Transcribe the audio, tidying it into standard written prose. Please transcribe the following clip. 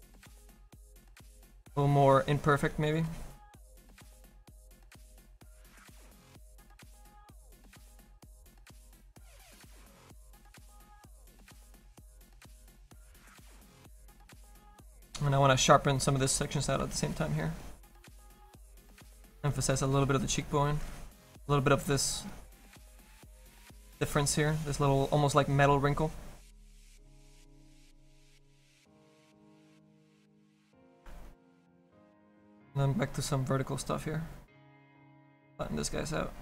A little more imperfect, maybe. And I want to sharpen some of this sections out at the same time here. Emphasize a little bit of the cheekbone, a little bit of this difference here, this little almost like metal wrinkle. And then back to some vertical stuff here. Flatten this guys out.